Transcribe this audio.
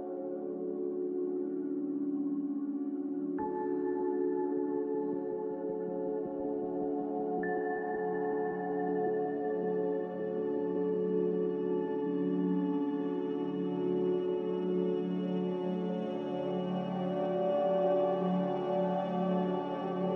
(no speech)